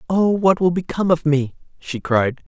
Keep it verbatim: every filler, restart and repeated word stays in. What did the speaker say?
"Oh, what will become of me?" she cried.